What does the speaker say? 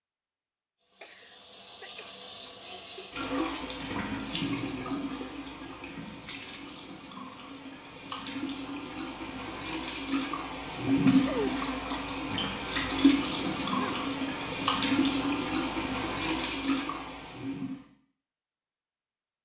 (no speech)